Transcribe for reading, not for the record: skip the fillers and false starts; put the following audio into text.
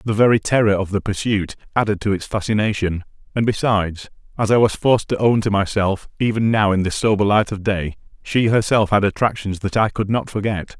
The very terror of the pursuit added to its fascination, and besides, as I was forced to own to myself, even now in the sober light of day, she herself had attractions that I could not forget.